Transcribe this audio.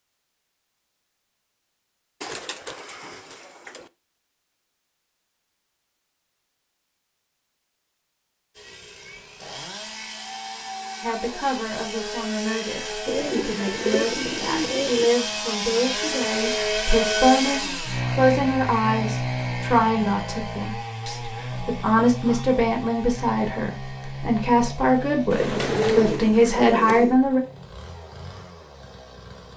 Had the cover of the former notice. You could make the most of that. She lived from day to day, pit burning, closing her eyes, trying not to think, with honest Mr. Bantling beside her, and Caspar Goodwood lifting his head higher than the rest.